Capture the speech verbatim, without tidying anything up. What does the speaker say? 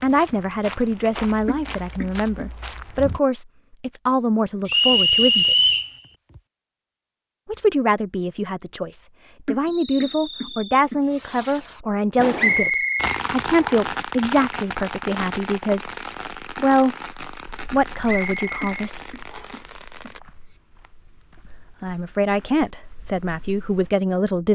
And I've never had a pretty dress in my life that I can remember. But of course, it's all the more to look forward to, isn't it? Which would you rather be if you had the choice? Divinely beautiful, or dazzlingly clever, or angelically good? I can't feel exactly perfectly happy because, well, what color would you call this? I'm afraid I can't, said Matthew, who was getting a little dizzy.